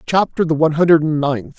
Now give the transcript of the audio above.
Chapter the 109th.